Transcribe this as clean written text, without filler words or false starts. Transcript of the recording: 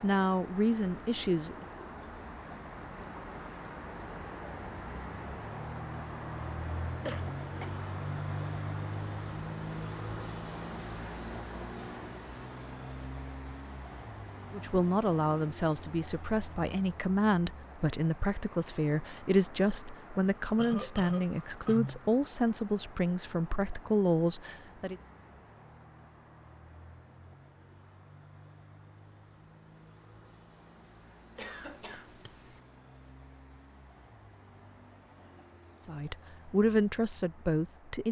Now, recent issues which will not allow themselves to be suppressed by any command, but in the practical sphere, it is just when the common understanding excludes all sensible springs from practical laws that it would have entrusted both to